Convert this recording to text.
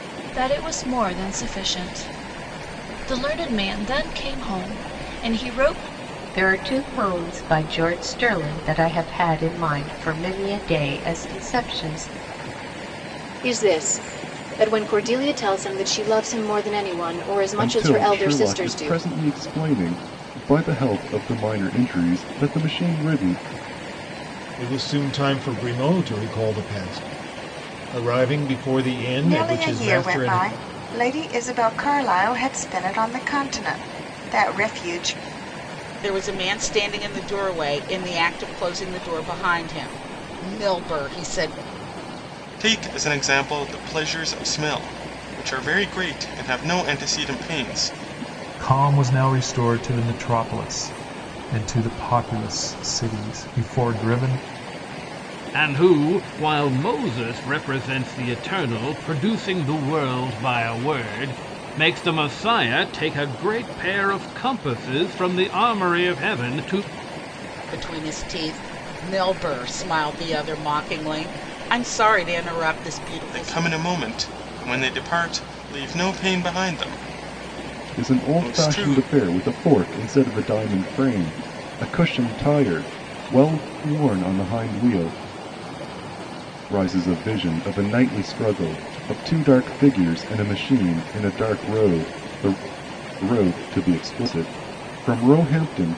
that it was more than sufficient. The learned man then came home, and he wrote. There are 2 poems by George Sterling that I have had in mind for many a day as conceptions. Is this, that when Cordelia tells him that she loves him more than anyone, or as much as her elder sisters do. Presently explaining, by the help of the minor injuries, that the machine ridden. It was soon time for Grimaud to recall the past. Arriving before the inn at which his master went by, Lady Isabel Carlyle had spent it on the continent, that refuge. There was a man standing in the doorway in the act of closing the door behind him. Milburgh, he said. Take as an example the pleasures of smell, which are very great and have no antecedent pains. Calm was now restored to the metropolis and to the populous cities before driven. And who, while Moses represents the eternal, producing the world by a word, makes the Messiah take a great pair of compasses from the armory of heaven to... Between his teeth, Milburgh, smiled the other mockingly. I'm sorry to interrupt this beautiful... They come in a moment, and when they depart, leave no pain behind them. It's an old-fashioned affair with a fork instead of a diamond frame, a cushioned tire, well worn on the hind wheel. Rises a vision of a nightly struggle, of 2 dark figures and a machine in a dark road, the road, to be explicit, from Roehampton